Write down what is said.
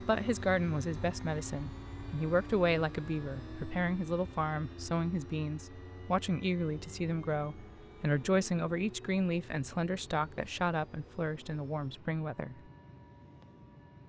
But his garden was his best medicine, and he worked away like a beaver, preparing his little farm, sowing his beans, watching eagerly to see them grow, and rejoicing over each green leaf and slender stalk that shot up and flourished in the warm spring weather.